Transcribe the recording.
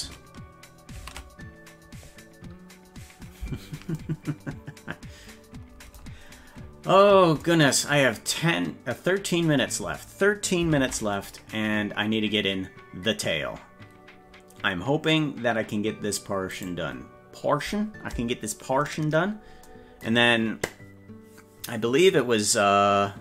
Oh, goodness. I have 13 minutes left. 13 minutes left, and I need to get in the tail. I'm hoping that I can get this portion done. I can get this portion done. And then, I believe it was